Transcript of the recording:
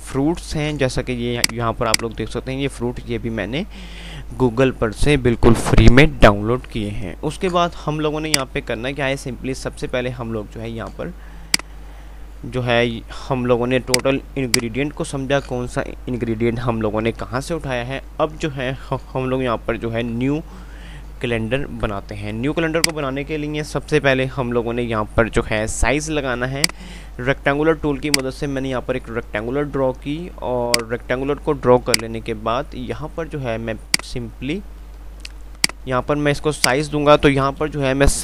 Fruits हैं, जैसा कि ये यहाँ पर आप लोग देख सकते हैं ये फ्रूट, ये भी मैंने गूगल पर से बिल्कुल फ्री में डाउनलोड किए हैं। उसके बाद हम लोगों ने यहाँ पे करना क्या है, सिंपली सबसे पहले हम लोग जो है यहाँ पर जो है हम लोगों ने टोटल इंग्रेडिएंट को समझा, कौन सा इंग्रेडिएंट हम लोगों ने कहाँ से उठाया है। अब जो है हम लोग यहाँ पर जो है न्यू कैलेंडर बनाते हैं। न्यू कैलेंडर को बनाने के लिए सबसे पहले हम लोगों ने यहाँ पर जो है साइज़ लगाना है। रेक्टेंगुलर टूल की मदद से मैंने यहाँ पर एक रेक्टेंगुलर ड्रॉ की, और रेक्टेंगुलर को ड्रॉ कर लेने के बाद यहाँ पर जो है मैं सिंपली यहाँ पर मैं इसको साइज़ दूंगा। तो यहाँ पर जो है मैं